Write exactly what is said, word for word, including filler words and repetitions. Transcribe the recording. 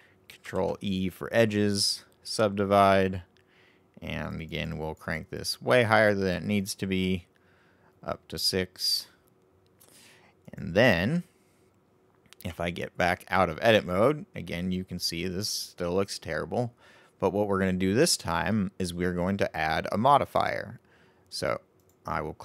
Control E for edges, subdivide, and again we'll crank this way higher than it needs to be, up to six. And then if I get back out of edit mode, again you can see this still looks terrible, but what we're going to do this time is we're going to add a modifier. So I will